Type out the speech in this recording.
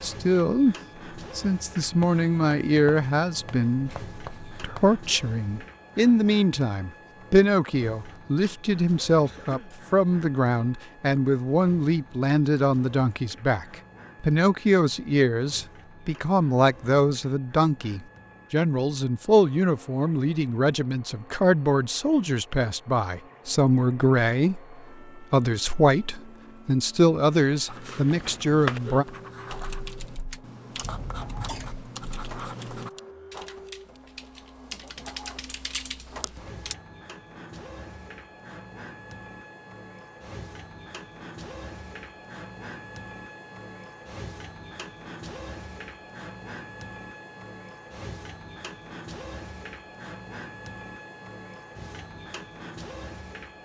Still, since this morning my ear has been torturing. In the meantime, Pinocchio lifted himself up from the ground and with one leap landed on the donkey's back. Pinocchio's ears became like those of a donkey. Generals in full uniform leading regiments of cardboard soldiers passed by. Some were gray, others white, and still others a mixture of brown.